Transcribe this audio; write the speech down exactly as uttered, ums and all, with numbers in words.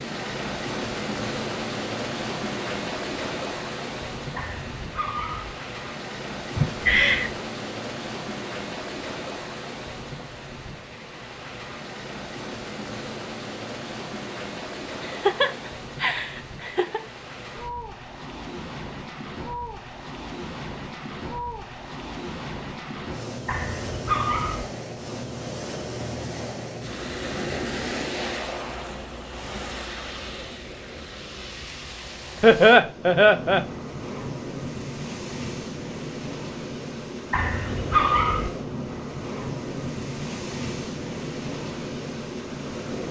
(no speech)